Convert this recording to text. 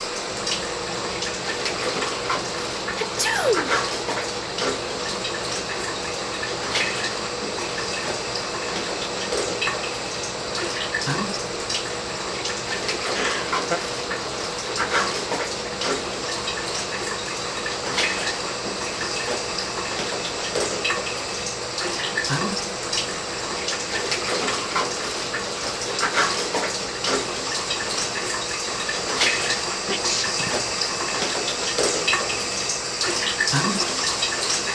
(no speech)